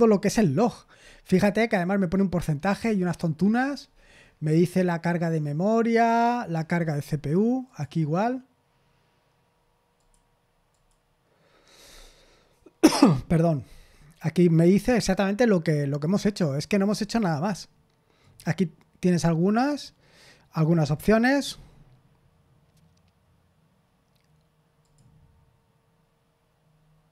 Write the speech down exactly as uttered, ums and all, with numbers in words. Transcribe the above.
todo lo que es el log. Fíjate que además me pone un porcentaje y unas tontunas. Me dice la carga de memoria, la carga de C P U, aquí igual. Perdón. Aquí me dice exactamente lo que, lo que hemos hecho. Es que no hemos hecho nada más. Aquí tienes algunas, algunas opciones.